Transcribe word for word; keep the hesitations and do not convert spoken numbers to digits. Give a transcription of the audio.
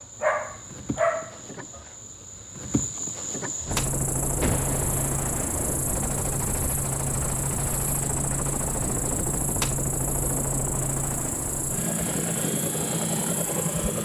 (no speech)